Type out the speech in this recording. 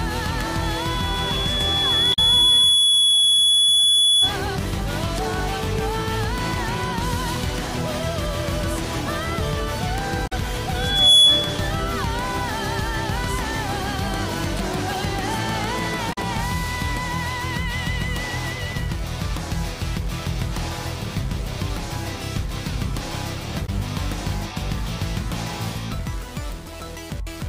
(no speech)